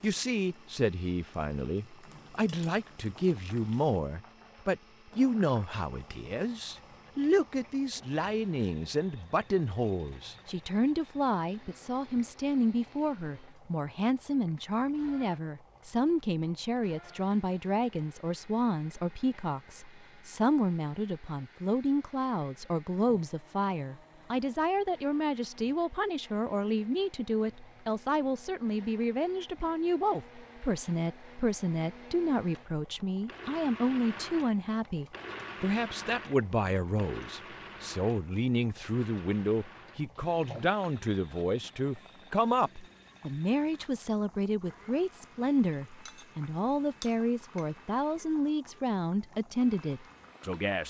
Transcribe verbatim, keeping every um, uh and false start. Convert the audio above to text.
You see, said he finally, I'd like to give you more, but you know how it is. Look at these linings and buttonholes. She turned to fly, but saw him standing before her, more handsome and charming than ever. Some came in chariots drawn by dragons or swans or peacocks. Some were mounted upon floating clouds or globes of fire. I desire that your majesty will punish her or leave me to do it, else I will certainly be revenged upon you both. Percinet, Percinet, do not reproach me. I am only too unhappy. Perhaps that would buy a rose. So, leaning through the window, he called down to the voice to come up. The marriage was celebrated with great splendor, and all the fairies for a thousand leagues round attended it. So, Gas,